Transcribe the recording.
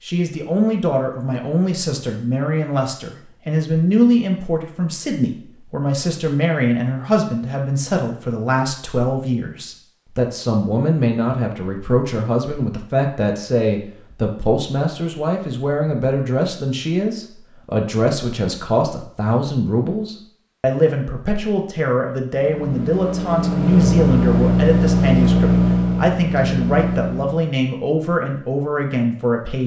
She is the only daughter of my only sister, Marion Lester, and has been newly imported from Sydney, where my sister Marion and her husband have been settled for the last 12 years. That some woman may not have to reproach her husband with the fact that, say, the postmaster's wife is wearing a better dress than she is? A dress which has cost 1,000 rubles? I live in perpetual terror of the day when the dilettante New Zealander will edit this manuscript. I think I should write that lovely name over and over again for a page